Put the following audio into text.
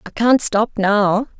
I can't stop now.